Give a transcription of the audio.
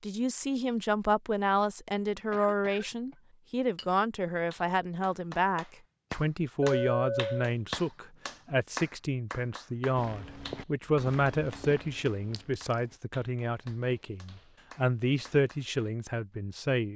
Did you see him jump up when Alice ended her oration? He'd have gone to her if I hadn't held him back. 24 yards of named sook at 16p the yard, which was a matter of 30 shillings besides the cutting out and making, and these 30 shillings have been saved.